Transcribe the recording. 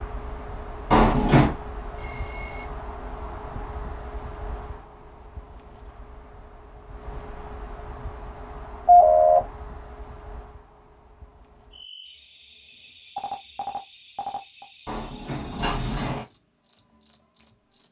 (no speech)